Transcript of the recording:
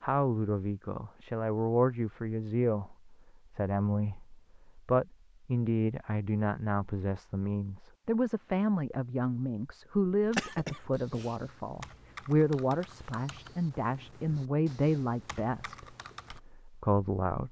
"How, Ludovico, shall I reward you for your zeal?" said Emily; "but, indeed, I do not now possess the means." There was a family of young minks who lived at the foot of the waterfall, where the water splashed and dashed in the way they liked best. Called aloud,